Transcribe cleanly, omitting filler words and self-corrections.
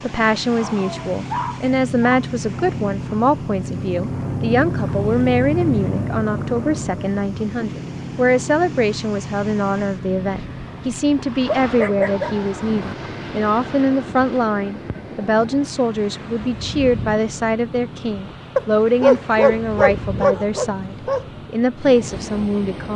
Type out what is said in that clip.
The passion was mutual, and as the match was a good one from all points of view, the young couple were married in Munich on October 2nd, 1900, where a celebration was held in honor of the event. He seemed to be everywhere that he was needed, and often in the front line, the Belgian soldiers would be cheered by the sight of their king, loading and firing a rifle by their side, in the place of some wounded comrade.